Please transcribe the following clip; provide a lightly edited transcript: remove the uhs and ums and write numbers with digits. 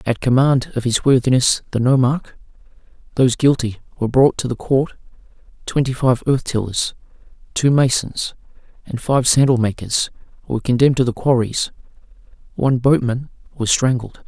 At command of His Worthiness the Nomarch, those guilty were brought to the court, 25 earth-tillers, 2 masons, and 5 sandal makers were condemned to the quarries. 1 boatman was strangled.